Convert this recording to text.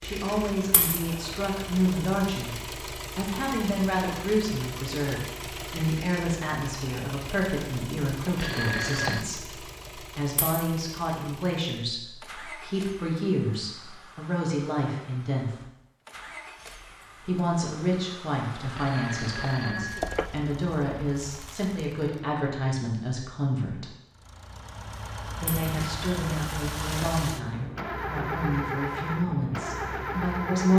She always indeed struck Newland Archer as having been rather gruesomely preserved in the airless atmosphere of a perfectly irreproachable existence, as bodies caught in glaciers keep for years a rosy life in death. He wants a rich wife to finance his plans, and Medora is simply a good advertisement as a convert. They may have stood in that way for a long time, not only for a few moments, but there was more